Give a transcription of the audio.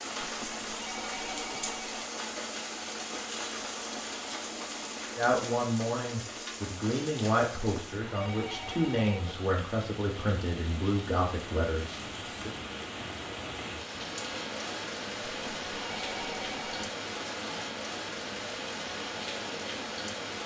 Out one morning with gleaming white posters on which two names were impressively printed in blue Gothic letters.